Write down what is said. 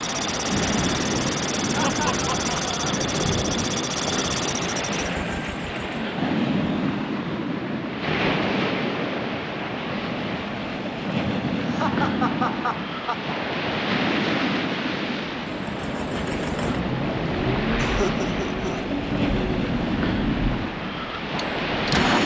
(no speech)